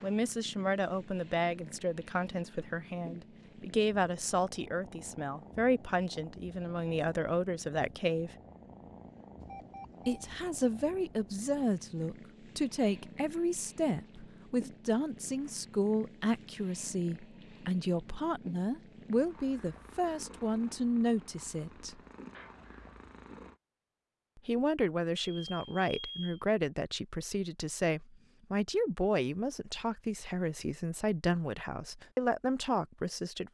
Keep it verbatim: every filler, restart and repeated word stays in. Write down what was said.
When Missus Shimerda opened the bag and stirred the contents with her hand, it gave out a salty, earthy smell, very pungent even among the other odors of that cave. It has a very absurd look, to take every step with dancing school accuracy, and your partner will be the first one to notice it. He wondered whether she was not right, and regretted that she proceeded to say, "My dear boy, you mustn't talk these heresies inside Dunwood House." "Let them talk," persisted